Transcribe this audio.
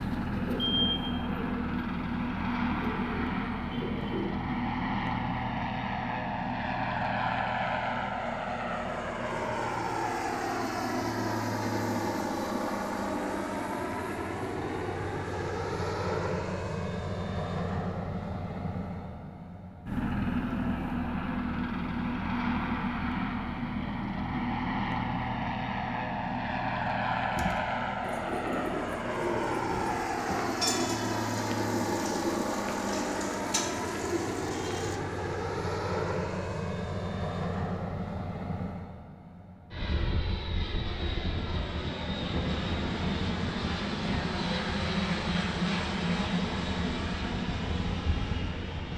(no speech)